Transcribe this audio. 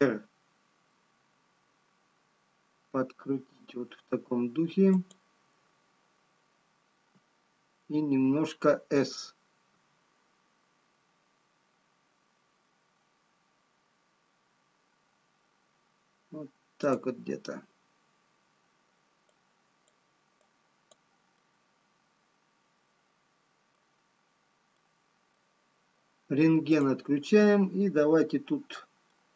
подкрутить вот в таком духе. И немножко S. Вот так вот где-то. Рентген отключаем. И давайте тут